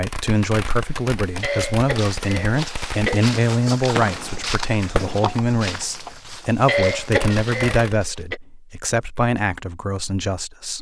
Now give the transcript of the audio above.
to enjoy perfect liberty as one of those inherent and inalienable rights which pertain to the whole human race, and of which they can never be divested, except by an act of gross injustice.